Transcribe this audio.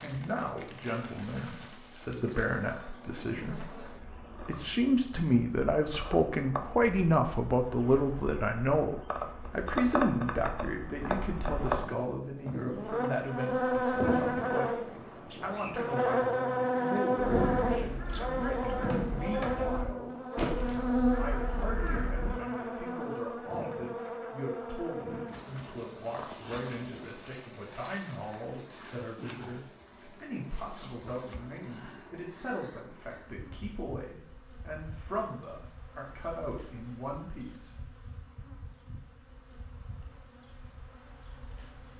And now, gentlemen, said the baronet with decision, it seems to me that I've spoken quite enough about the little that I know. I presume, Doctor, that you can tell the skull of a Negro from that of an I want to know right into the thick of a time hollow, said our visitor. Any possible doubt remains. It is settled, in fact, that keep away and from the are cut out in one piece.